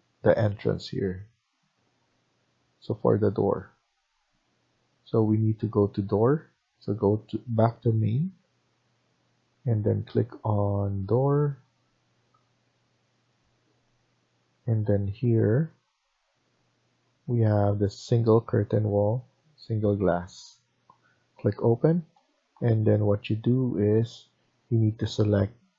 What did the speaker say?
the entrance here. So for the door. So we need to go to door. So go back to main. And then click on door. And then here we have the single curtain wall, single glass. Click open. And then what you do is you need to select